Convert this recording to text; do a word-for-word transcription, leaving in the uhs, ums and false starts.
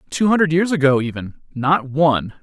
two hundred years ago even, not one,